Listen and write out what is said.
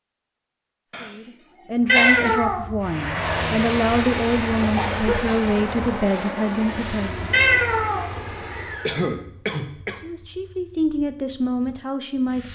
And drank a drop of wine, and allowed the old woman to take her away to the bed that had been prepared for her. She was chiefly thinking at this moment how she might